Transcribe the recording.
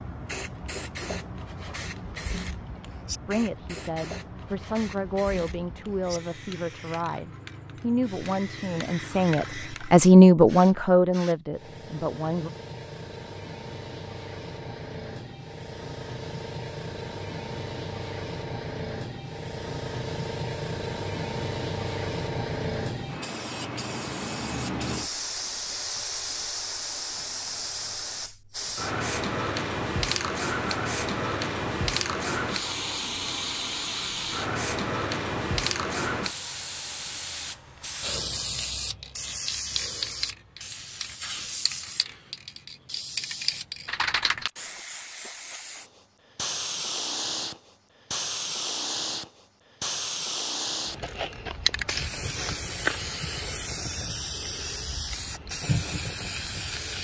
Bring it, he said, for son Gregorio being too ill of a fever to ride. He knew but one tune and sang it, as he knew but one code and lived it, and but one...